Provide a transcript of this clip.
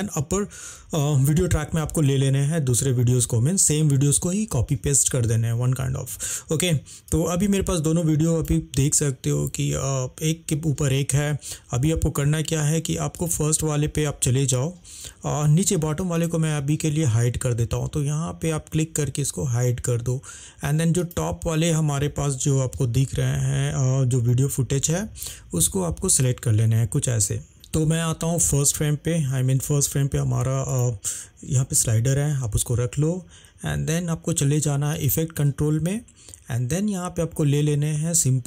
अपर video track में आपको ले लेने हैं दूसरे वीडियोस को, मीन सेम वीडियोस को ही कॉपी पेस्ट कर देने हैं वन काइंड ऑफ। ओके, तो अभी मेरे पास दोनों वीडियो अभी देख सकते हो कि एक के ऊपर एक है। अभी आपको करना क्या है कि आपको फर्स्ट वाले पे आप चले जाओ, नीचे बॉटम वाले को मैं अभी के लिए हाइड कर देता हूँ, तो यहाँ पे आप क्लिक करके इसको हाइड कर दो। एंड देन जो टॉप वाले हमारे पास जो आपको दिख रहे हैं जो वीडियो फुटेज है उसको आपको सेलेक्ट कर लेना है कुछ ऐसे। तो मैं आता हूँ फर्स्ट फ्रेम पे, फर्स्ट फ्रेम पे हमारा यहाँ पे स्लाइडर है, आप उसको रख लो। एंड देन आपको चले जाना है इफेक्ट कंट्रोल में, एंड देन यहाँ पे आपको ले लेने हैं सिंपल